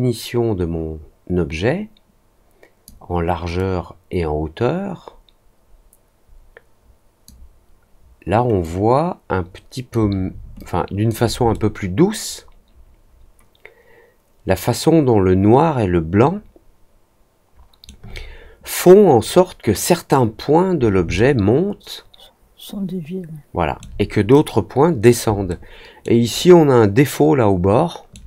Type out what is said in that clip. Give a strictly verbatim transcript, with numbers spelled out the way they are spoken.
définition de mon objet en largeur et en hauteur. Là, on voit un petit peu, enfin, d'une façon un peu plus douce, la façon dont le noir et le blanc font en sorte que certains points de l'objet montent, sont déviés. Voilà, et que d'autres points descendent. Et ici, on a un défaut là au bord.